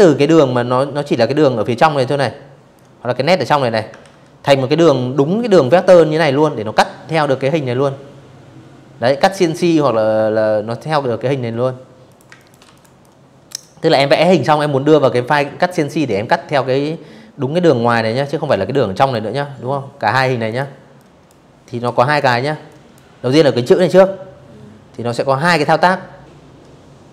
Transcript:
từ cái đường mà nó chỉ là cái đường ở phía trong này thôi này, hoặc là cái nét ở trong này này, thành một cái đường đúng cái đường vector như này luôn, để nó cắt theo được cái hình này luôn. Đấy, cắt CNC hoặc là nó theo được cái hình này luôn. Tức là em vẽ hình xong em muốn đưa vào cái file cắt CNC để em cắt theo cái đúng cái đường ngoài này nhá, chứ không phải là cái đường ở trong này nữa nhá, đúng không? Cả hai hình này nhá. Thì nó có hai cái nhá. Đầu tiên là cái chữ này trước. Thì nó sẽ có hai cái thao tác.